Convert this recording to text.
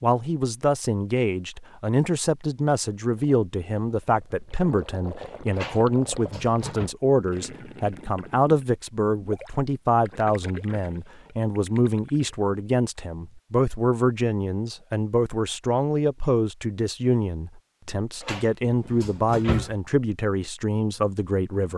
While he was thus engaged, an intercepted message revealed to him the fact that Pemberton, in accordance with Johnston's orders, had come out of Vicksburg with 25,000 men and was moving eastward against him. Both were Virginians, and both were strongly opposed to disunion, attempts to get in through the bayous and tributary streams of the Great River.